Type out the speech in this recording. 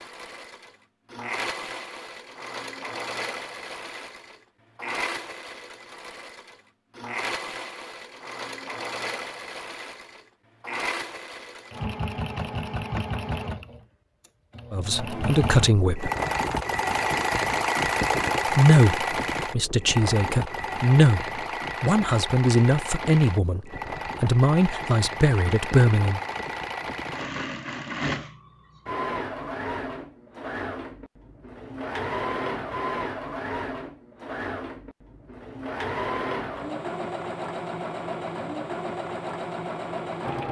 And a cutting whip. No, Mr. Cheesacre, no. One husband is enough for any woman, and mine lies buried at Birmingham.